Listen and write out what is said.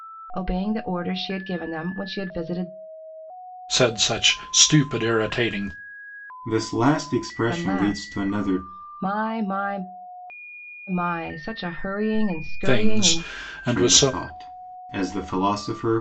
obeying the orders she had given them when she had visited, said such stupid, irritating. This last expression leads to another. My, such a hurrying and scurrying and was so, as the philosopher